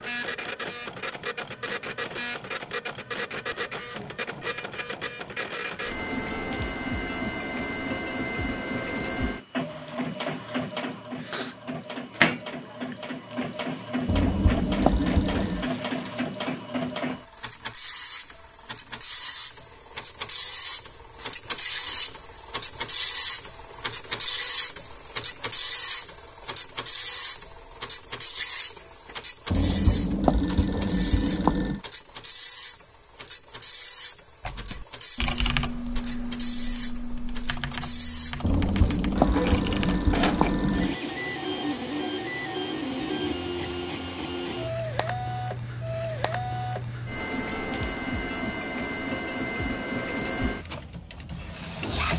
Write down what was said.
(no speech)